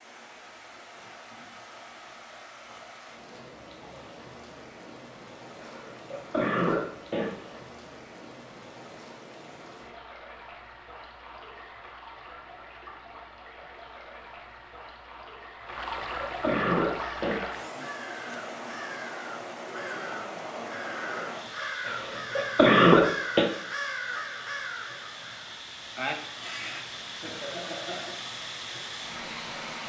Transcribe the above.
Right?